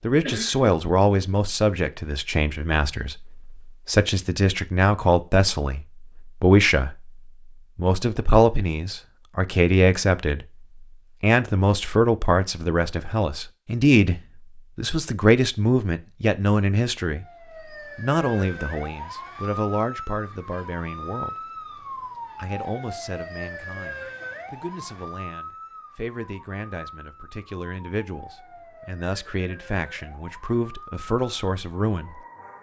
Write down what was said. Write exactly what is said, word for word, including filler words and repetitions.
The richest soils were always most subject to this change of masters, such as the district now called Thessaly, Boeotia, most of the Peloponnese, Arcadia excepted, and the most fertile parts of the rest of Hellas. Indeed, this was the greatest movement yet known in history, not only of the Hellenes, but of a large part of the barbarian world. I had almost said of mankind. The goodness of a land favored the aggrandizement of particular individuals, and thus created faction which proved a fertile source of ruin.